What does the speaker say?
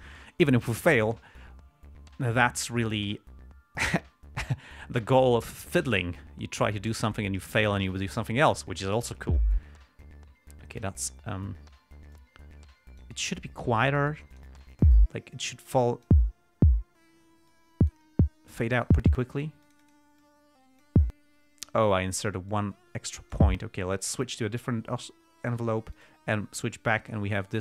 Even if we fail, that's really the goal of fiddling. You try to do something and you fail and you do something else, which is also cool. Okay, that's... it should be quieter. Like, it should fade out pretty quickly. Oh, I inserted one extra point. Okay, let's switch to a different envelope and switch back, and we have this